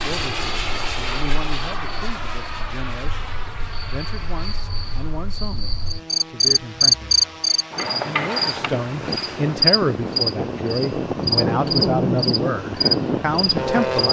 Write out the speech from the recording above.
Silver's the only one we have that seems to get regeneration. Ventured once, and once only, to Beardham Franklin. And Wolverstone, in terror before that fury, went out without another word, found to tempt the